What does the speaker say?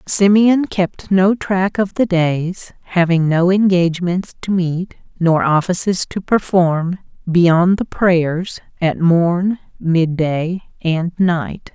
Simeon kept no track of the days, having no engagements to meet, nor offices to perform, beyond the prayers at morn, midday, and night.